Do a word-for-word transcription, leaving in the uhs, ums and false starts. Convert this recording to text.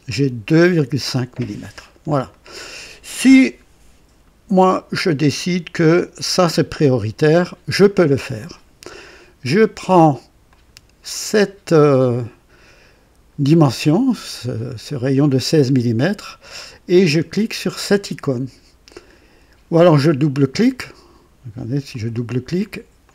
j'ai deux virgule cinq millimètres. Voilà. Si moi je décide que ça c'est prioritaire, je peux le faire. Je prends cette euh, dimension, ce, ce rayon de seize millimètres, et je clique sur cette icône. Ou alors je double-clique. Regardez, si je double-clique,